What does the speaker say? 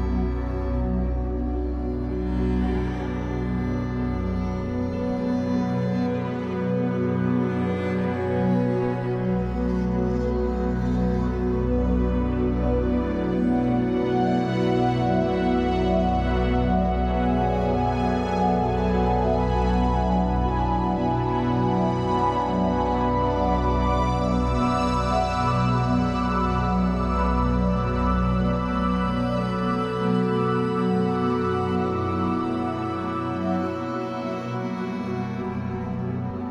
(no speech)